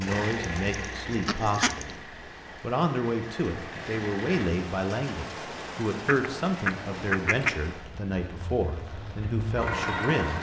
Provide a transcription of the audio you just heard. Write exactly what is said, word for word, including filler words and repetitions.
noise and make sleep possible. But on their way to it, they were waylaid by Langdon, who had heard something of their adventure the night before, and who felt chagrin